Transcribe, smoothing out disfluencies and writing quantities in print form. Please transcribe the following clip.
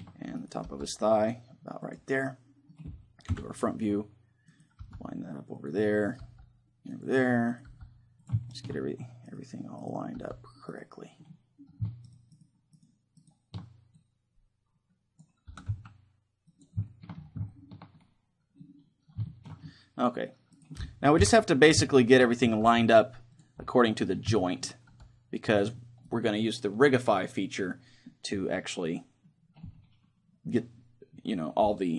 and the top of his thigh, about right there. Do our front view, line that up over there, and over there. Just get everything all lined up correctly. Okay, now we just have to basically get everything lined up according to the joint, because we're going to use the Rigify feature to actually get, you know, all the